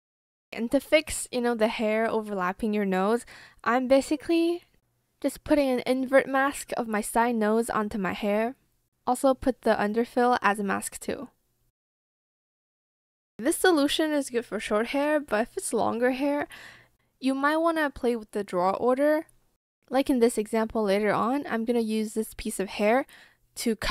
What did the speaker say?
And to fix, the hair overlapping your nose, I'm basically just putting an invert mask of my side nose onto my hair. Also put the underfill as a mask too. This solution is good for short hair, but if it's longer hair, you might want to play with the draw order. Like in this example later on, I'm going to use this piece of hair to